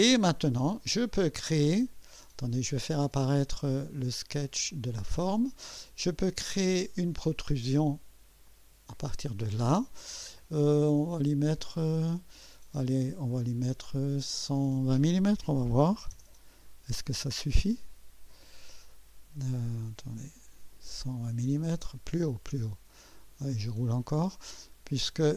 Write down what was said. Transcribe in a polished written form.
Et maintenant, je peux créer, attendez, je vais faire apparaître le sketch de la forme, je peux créer une protrusion à partir de là. On va lui mettre, allez, on va lui mettre 120 mm, on va voir. Est-ce que ça suffit? Attendez, 120 mm, plus haut, plus haut. Allez, je roule encore, puisque